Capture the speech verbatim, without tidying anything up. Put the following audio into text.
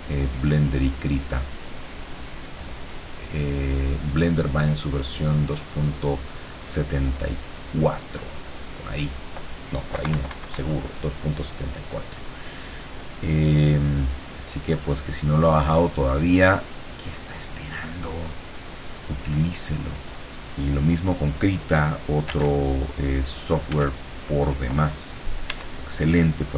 eh, Blender y Krita. Eh, Blender va en su versión dos punto setenta y cuatro, por ahí, no, por ahí no, seguro, dos punto setenta y cuatro. Eh, así que pues que si no lo ha bajado todavía, ¿qué está esperando? Utilícelo. Y lo mismo con Krita, otro eh, software por demás excelente